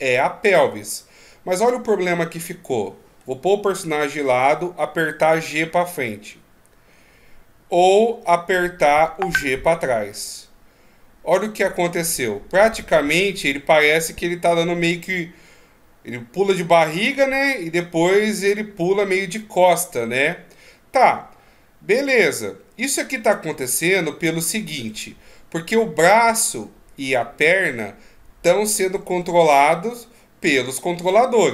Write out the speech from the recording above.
é a pelvis. Mas olha o problema que ficou. Vou pôr o personagem de lado, apertar G para frente. Ou apertar o G para trás. Olha o que aconteceu. Praticamente ele parece que ele está dando meio que... Ele pula de barriga, né? E depois ele pula meio de costa, né? Tá, beleza. Isso aqui está acontecendo pelo seguinte. Porque o braço e a perna estão sendo controlados pelos controladores.